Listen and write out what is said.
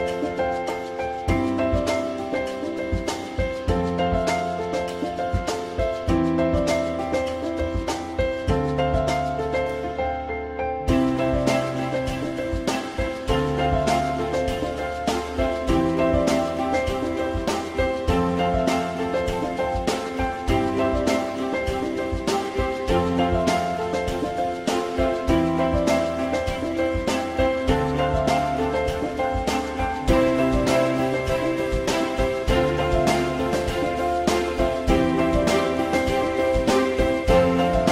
(no speech)